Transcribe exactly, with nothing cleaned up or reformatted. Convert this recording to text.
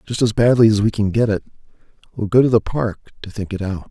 just as badly as we can get it, we'll go to the park to think it out.